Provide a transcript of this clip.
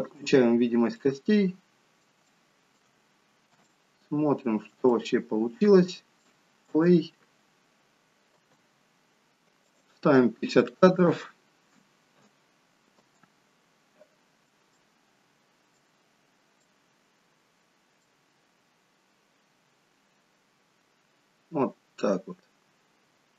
Отключаем видимость костей. Смотрим, что вообще получилось. Play. Ставим 50 кадров. Вот так вот.